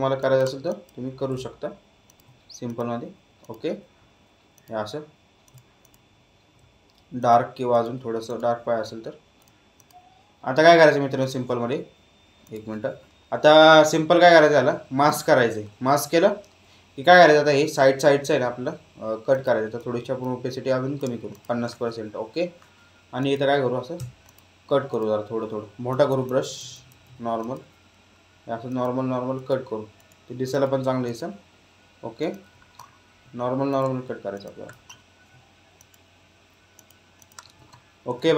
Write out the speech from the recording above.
तुम्हाला करायचं असेल तर तुम्ही करू शकता सिंपलमध्ये. ओके, हे असं डार्क किंवा अजून थोडंसं डार्क पाहिजे असेल तर. आता काय करायचं मित्रांनो सिंपलमध्ये, एक मिनटं. आता सिंपल काय करायचं झालं, मास्क करायचं आहे. मास्क केलं की काय करायचं, आता हे साईडचं आहे ना आपलं कट करायचं. तर थोडीशी आपण ओपेसिटी अजून कमी करू 50%. ओके, आणि इथं काय करू, असं कट करू जरा थोडं मोठा करू ब्रश. नॉर्मल असं नॉर्मल कट करू, ते दिसायला पण चांगलं दिसेल. ओके, नॉर्मल कट करायचं आपल्याला. ओके,